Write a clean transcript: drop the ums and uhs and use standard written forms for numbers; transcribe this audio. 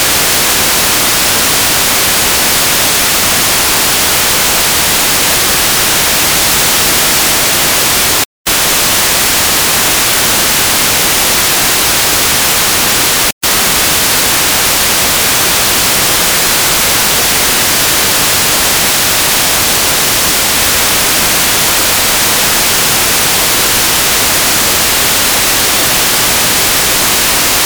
(no speech)